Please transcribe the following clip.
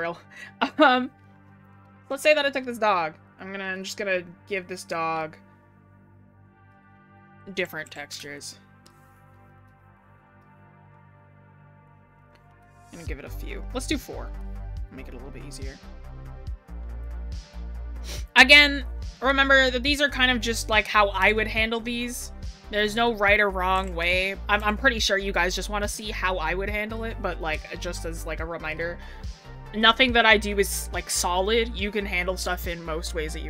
Let's say that I took this dog. I'm just gonna give this dog different textures. I'm gonna give it a few. Let's do 4. Make it a little bit easier. Again, remember that these are kind of just like how I would handle these. There's no right or wrong way. I'm pretty sure you guys just want to see how I would handle it, but like just as like a reminder, nothing that I do is like solid. You can handle stuff in most ways that you